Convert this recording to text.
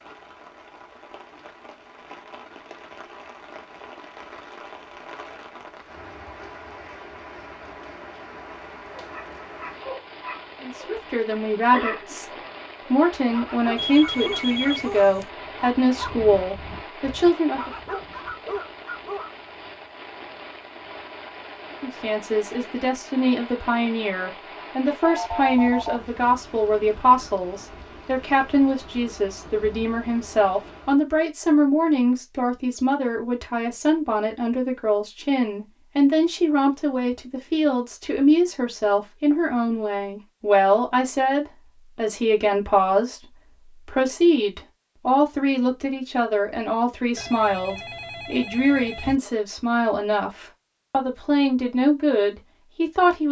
And swifter than we rabbits. Morton, when I came to it 2 years ago, had no school. The children of circumstances is the destiny of the pioneer, and the first pioneers of the gospel were the apostles. Their captain was Jesus, the Redeemer himself. On the bright summer mornings, Dorothy's mother would tie a sunbonnet under the girl's chin, and then she romped away to the fields to amuse herself in her own way. "Well?" I said, as he again paused. "Proceed." All three looked at each other, and all three smiled. A dreary, pensive smile enough. While the playing did no good, he thought he